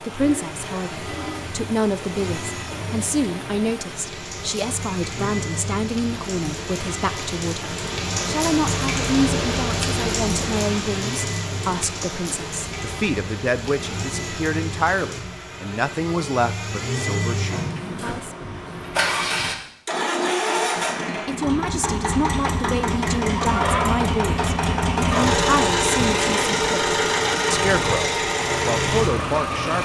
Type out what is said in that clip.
The princess, however, took none of the biggers, and soon I noticed she espied Brandon standing in the corner with his back toward her. "Shall I not have the music and dance as I want at my own balls?" asked the princess. The feet of the dead witch had disappeared entirely, and nothing was left but the silver shoe. "If your majesty does not like the way we do and dance at my balls, you can retire as soon as you see fit." Scarecrow, while Toto barked sharply,